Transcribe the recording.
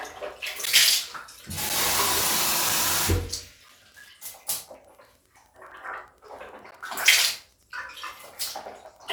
(no speech)